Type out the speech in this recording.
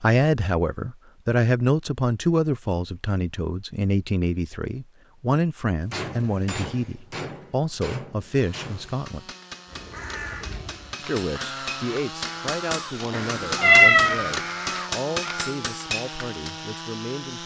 I add, however, that I have notes upon 2 other falls of tiny toads in 1883, one in France and one in Tahiti, also a fish in Scotland. After which, the apes cried out to one another and went away, all save a small party which remained in